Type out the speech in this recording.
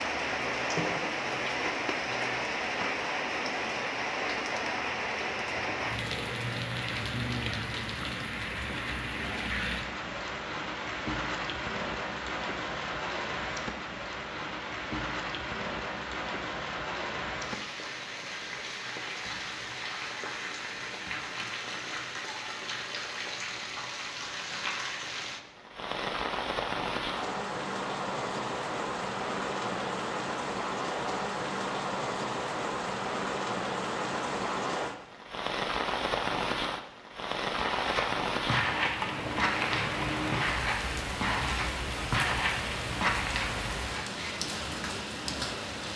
(no speech)